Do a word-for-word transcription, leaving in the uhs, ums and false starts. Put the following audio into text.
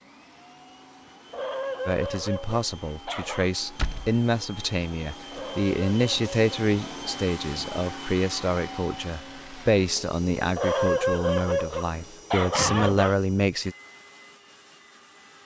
however it is impossible to trace in mesopotamia the initiatory stages of prehistoric culture based on the agricultural mode of life. this field similarly makes it